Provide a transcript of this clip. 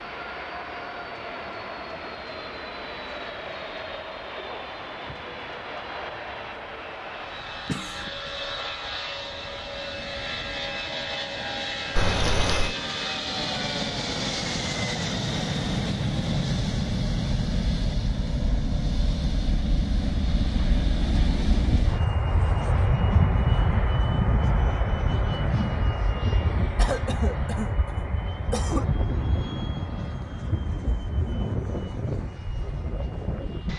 (no speech)